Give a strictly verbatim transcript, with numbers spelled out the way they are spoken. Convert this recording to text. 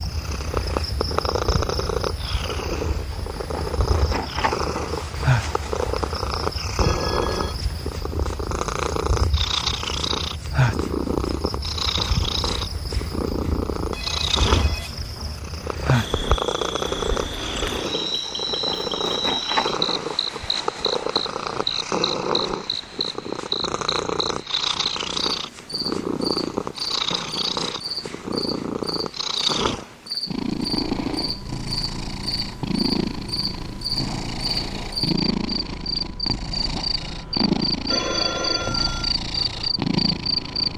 (no speech)